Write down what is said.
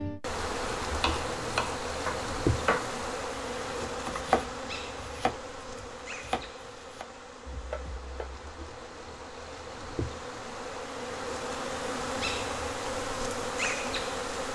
(no speech)